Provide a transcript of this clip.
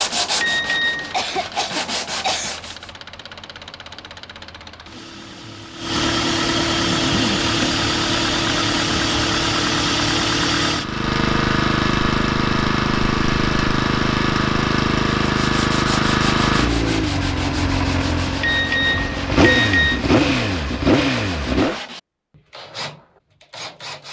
(no speech)